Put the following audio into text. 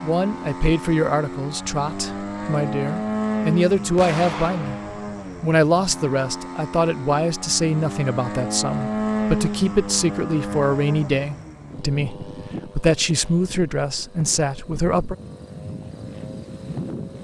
One, I paid for your articles, Trot, my dear, and the other two I have by me. When I lost the rest, I thought it wise to say nothing about that sum, but to keep it secretly for a rainy day. To me. With that she smoothed her dress and sat with her upper